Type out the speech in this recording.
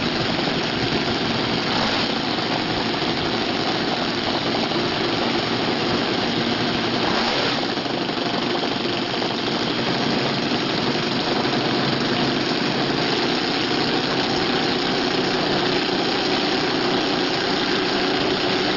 (no speech)